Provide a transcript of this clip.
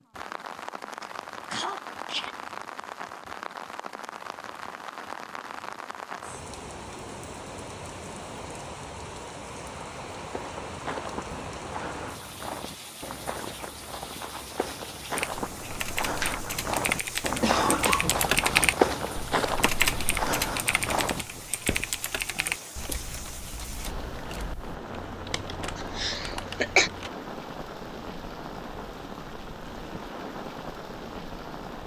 (no speech)